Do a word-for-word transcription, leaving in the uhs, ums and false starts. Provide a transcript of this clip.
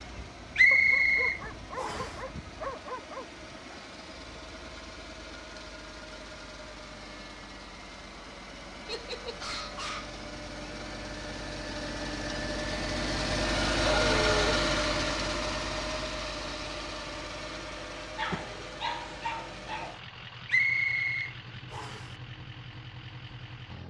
(no speech)